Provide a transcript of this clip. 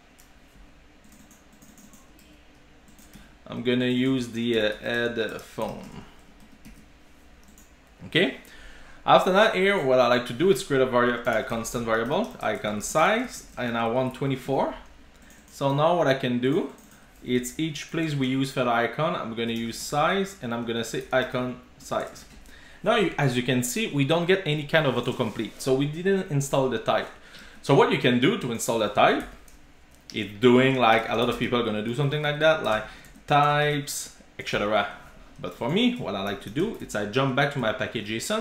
I'm gonna use the headphone. Okay. After that, here, what I like to do is create a constant variable, icon size, and I want 24. So now what I can do, it's each place we use for the icon, I'm gonna use size, and I'm gonna say icon size. Now, as you can see, we don't get any kind of autocomplete, so we didn't install the type. So what you can do to install the type, it's doing like a lot of people are gonna do something like that, like types, etc. But for me, what I like to do is I jump back to my package.json.